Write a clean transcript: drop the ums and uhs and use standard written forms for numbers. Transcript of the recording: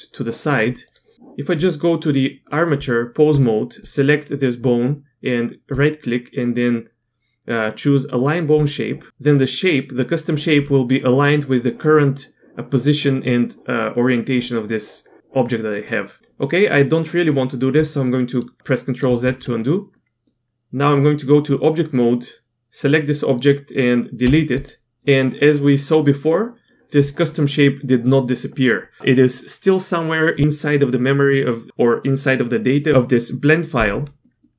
to the side. If I just go to the armature pose mode, select this bone and right click and then choose align bone shape, then the custom shape will be aligned with the current position and orientation of this object that I have. Okay, I don't really want to do this, so I'm going to press Ctrl Z to undo. Now I'm going to go to object mode, select this object and delete it. And as we saw before, this custom shape did not disappear. It is still somewhere inside of the memory or inside of the data of this blend file.